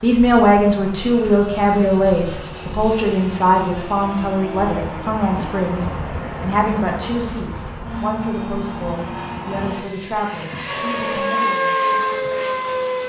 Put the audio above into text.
These mail wagons were two-wheel cabriolets, upholstered inside with fawn-colored leather, hung on springs, and having but two seats, one for the postboy, the other for the traveler.